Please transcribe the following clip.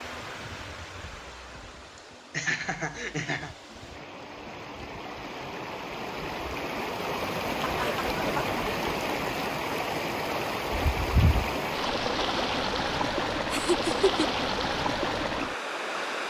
(no speech)